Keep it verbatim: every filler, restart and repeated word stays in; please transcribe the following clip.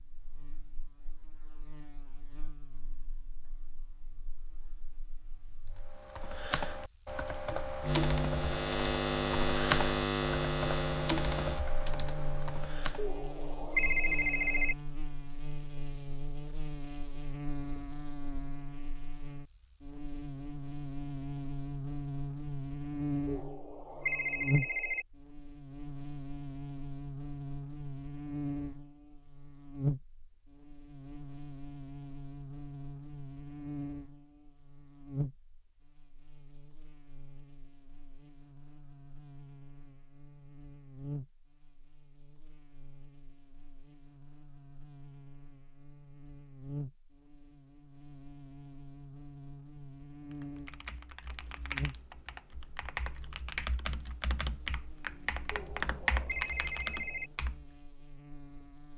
(no speech)